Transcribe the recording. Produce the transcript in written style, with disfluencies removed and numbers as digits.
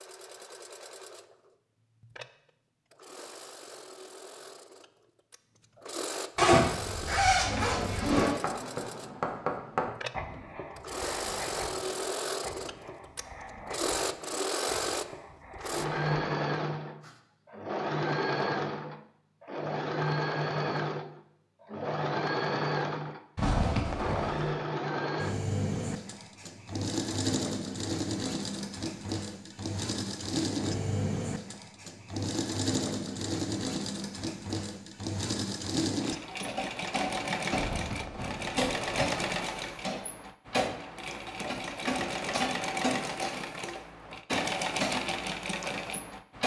(no speech)